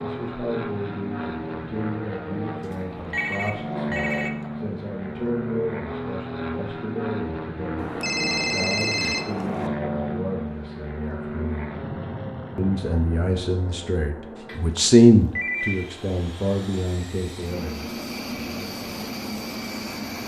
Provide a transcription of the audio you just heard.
This was probably due to the process since I returned to it, especially yesterday and today. And the ice in the strait, which seemed to extend far beyond Cape Horn.